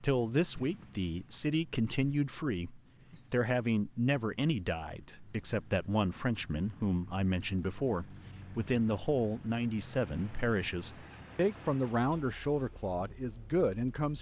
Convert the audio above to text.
Till this week, the city continued free, there having never any died, except that one Frenchman, whom I mentioned before, within the whole 97 parishes. Steak from the round or shoulder clod is good and comes